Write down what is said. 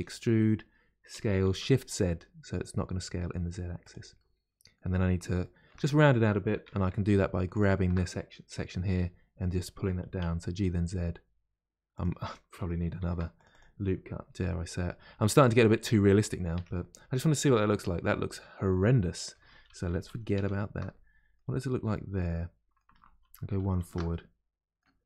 extrude, scale, Shift Z, so it's not going to scale in the Z axis. And then I need to just round it out a bit, and I can do that by grabbing this section here and just pulling that down. So G then Z. I probably need another loop cut, dare I say it. I'm starting to get a bit too realistic now, but I just want to see what that looks like. That looks horrendous, so let's forget about that. What does it look like there? I'll go one forward.